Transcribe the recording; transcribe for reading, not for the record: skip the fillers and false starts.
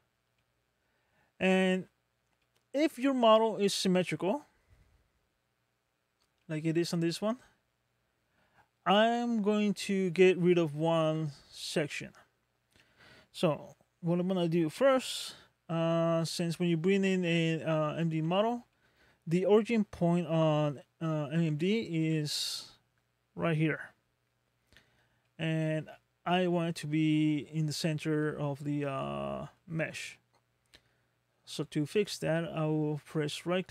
And if your model is symmetrical, like it is on this one, I'm going to get rid of one section. So what I'm going to do first, since when you bring in an MD model, the origin point on MMD is right here. And I want it to be in the center of the mesh. So to fix that, I will press right